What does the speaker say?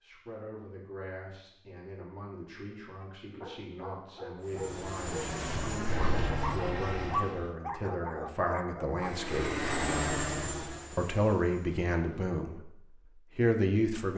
spread over the grass, and in among the tree trunks you could see knots and waving lines, running hither and thither, firing at the landscape. Artillery began to boom. Here the youth forgot